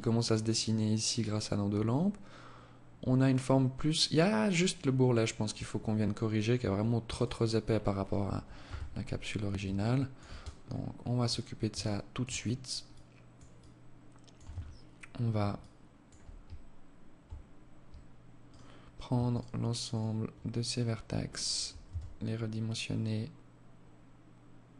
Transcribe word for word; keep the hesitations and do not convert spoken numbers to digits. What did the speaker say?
commence à se dessiner ici grâce à nos deux lampes. On a une forme plus... Il y a juste le bourrelet, je pense qu'il faut qu'on vienne corriger, qui est vraiment trop trop épais par rapport à la capsule originale. Donc on va s'occuper de ça tout de suite. On va prendre l'ensemble de ces vertex, les redimensionner